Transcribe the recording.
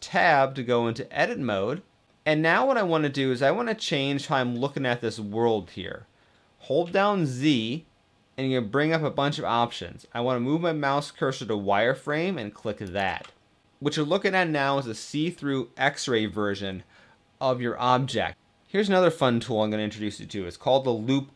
tab to go into edit mode. And now what I want to do is I want to change how I'm looking at this world here. Hold down Z and you're going to bring up a bunch of options. I want to move my mouse cursor to wireframe and click that. What you're looking at now is a see-through X-ray version of your object. Here's another fun tool I'm going to introduce you to. It's called the loop